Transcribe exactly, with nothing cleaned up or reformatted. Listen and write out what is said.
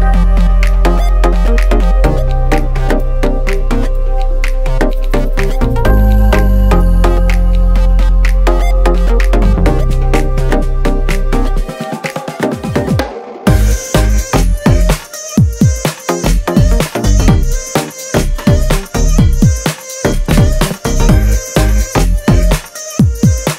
(no speech)